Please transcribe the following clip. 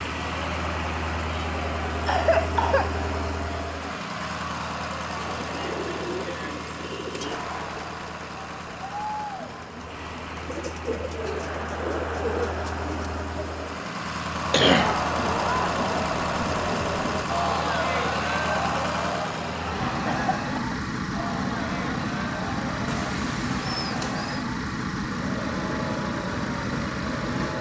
(no speech)